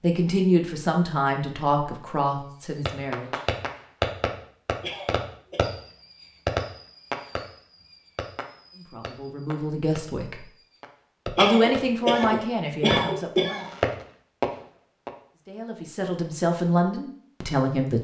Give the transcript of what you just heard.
They continued for some time to talk of Crofts and his marriage. Improbable removal to Guestwick. I'll do anything for him I can if he ever comes up to that. Dale, if he settled himself in London, telling him that